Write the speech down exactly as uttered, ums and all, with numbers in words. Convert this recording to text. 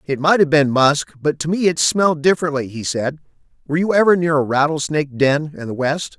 "It might have been musk, but to me it smelled differently," he said. "Were you ever near a rattlesnake den in the West?"